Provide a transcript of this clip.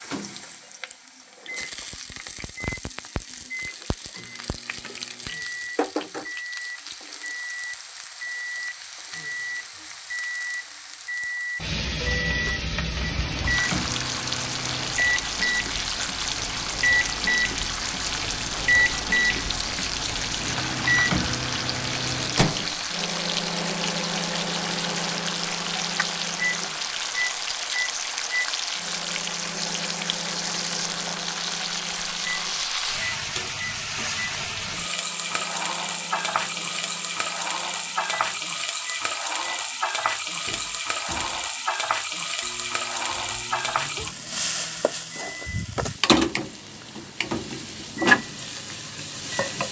(no speech)